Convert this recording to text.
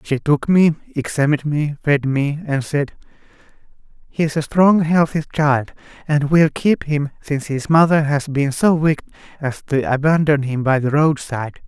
She took me, examined me, fed me, and said, "He is a strong, healthy child, and we'll keep him since his mother has been so wicked as to abandon him by the roadside."